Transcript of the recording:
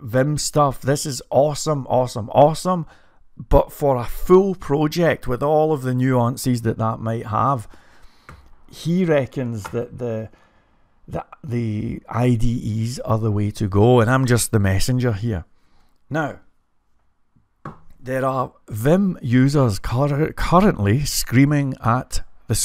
Vim stuff. This is awesome, awesome, awesome. But for a full project with all of the nuances that might have, he reckons that the IDEs are the way to go, and I'm just the messenger here. Now, there are Vim users currently screaming at